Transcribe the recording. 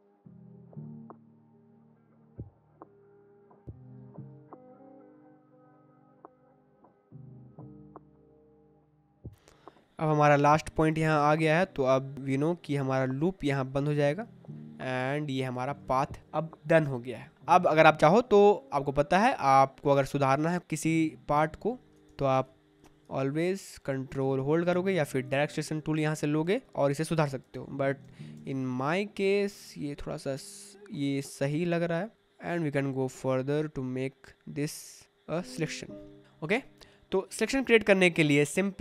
अब हमारा last point यहाँ आ गया है, तो अब वी नो कि हमारा लूप यहाँ बंद हो जाएगा एंड ये हमारा पाथ अब डन हो गया है। अब अगर आप चाहो तो आपको पता है, आपको अगर सुधारना है किसी पार्ट को तो आप ऑलवेज कंट्रोल होल्ड करोगे या फिर डायरेक्ट सेलेक्शन टूल यहाँ से लोगे और इसे सुधार सकते हो। बट इन माय केस ये थोड़ा सा ये सही लग रहा है and we can go further to make this a selection. Okay, तो सिलेक्शन क्रिएट करने के लिए सिंपली